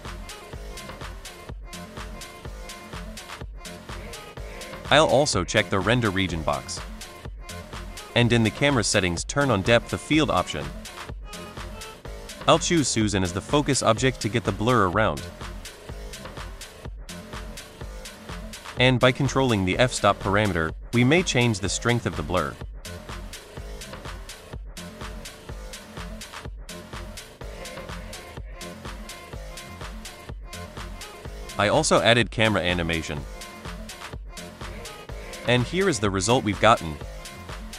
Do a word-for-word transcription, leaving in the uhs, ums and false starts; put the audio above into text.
I'll also check the render region box. And in the camera settings, turn on depth of field option. I'll choose Susan as the focus object to get the blur around. And by controlling the f-stop parameter, we may change the strength of the blur. I also added camera animation. And here is the result we've gotten.